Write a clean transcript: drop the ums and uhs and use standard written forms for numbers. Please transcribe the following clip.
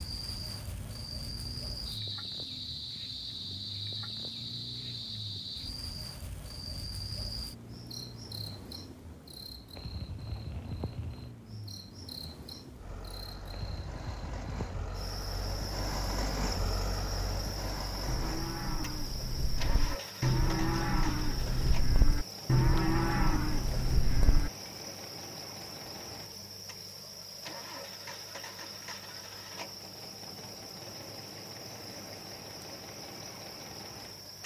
(no speech)